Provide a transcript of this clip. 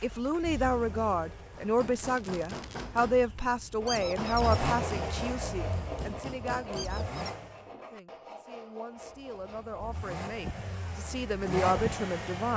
If Lune thou regard, and Orbisaglia, how they have passed away, and how are passing Chiusi and Sinigagli after, think, seeing one steal, another offering make, to see them in the arbitrament divine.